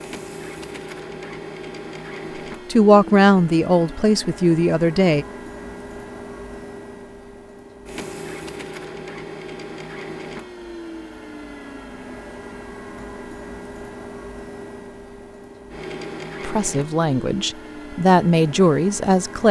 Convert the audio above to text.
To walk round the old place with you the other day. Impressive language that made juries as clever